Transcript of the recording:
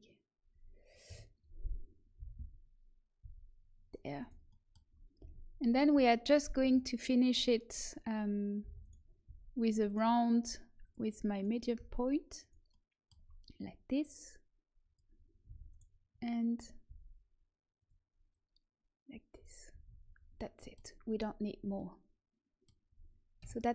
there. And then we are just going to finish it with a round with my medium point, like this, and like this. That's it. We don't need more. So that's